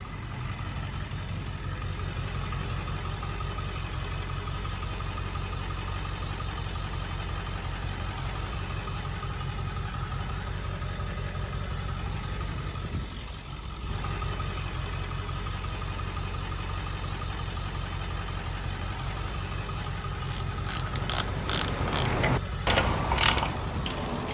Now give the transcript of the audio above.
(no speech)